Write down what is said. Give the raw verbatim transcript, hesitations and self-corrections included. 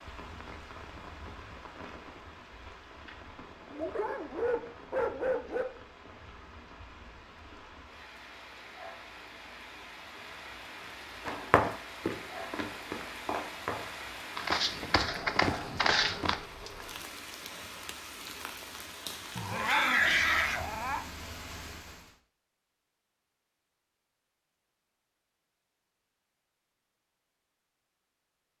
(no speech)